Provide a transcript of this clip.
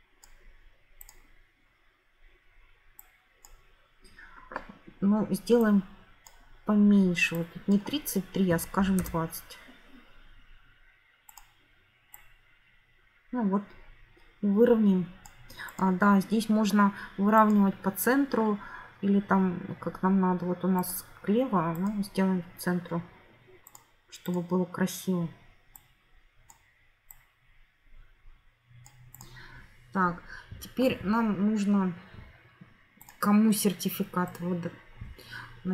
Ну, сделаем поменьше. Вот не 33, а скажем 20. Ну вот, выровняем. Да, здесь можно выравнивать по центру или там, как нам надо. Вот у нас слева, ну, сделаем по центру, чтобы было красиво. Так, теперь нам нужно, кому сертификат выдать.